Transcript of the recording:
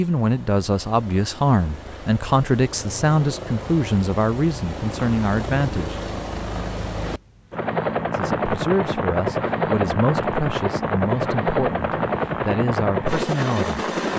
even when it does us obvious harm, and contradicts the soundest conclusions of our reason concerning our advantage, since it preserves for us what is most precious and most important, that is, our personality,